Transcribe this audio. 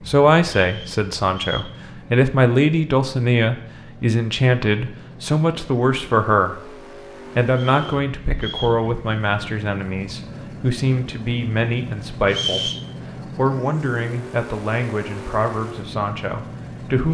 "So I say," said Sancho, "and if my lady Dulcinea is enchanted, so much the worse for her. And I'm not going to pick a quarrel with my master's enemies, who seem to be many and spiteful." Or wondering at the language and proverbs of Sancho, to whom